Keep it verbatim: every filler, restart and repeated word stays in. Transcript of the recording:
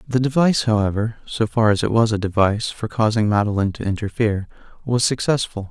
The device, however, so far as it was a device for causing Madeleine to interfere, was successful.